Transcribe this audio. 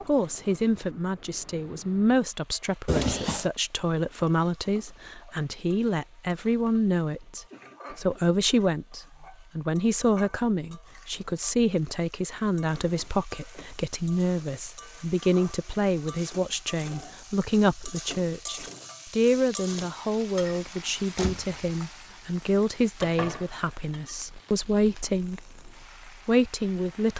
Of course, His Infant Majesty was most obstreperous at such toilet formalities, and he let everyone know it. So over she went, and when he saw her coming, she could see him take his hand out of his pocket, getting nervous, and beginning to play with his watch chain, looking up at the church. Dearer than the whole world would she be to him, and gild his days with happiness. Was waiting with little